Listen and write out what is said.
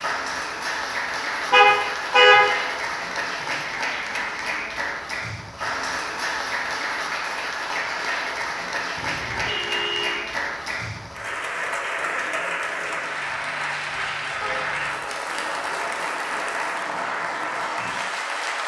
(no speech)